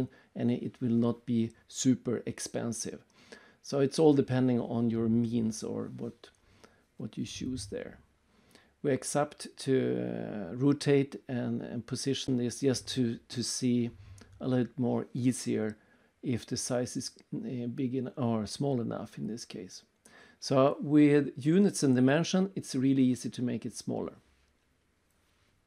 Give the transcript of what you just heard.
and it will not be super expensive. So it's all depending on your means or what you choose there. We accept to rotate and position this just to see a little more easier if the size is big enough or small enough in this case. So with units and dimension, it's really easy to make it smaller.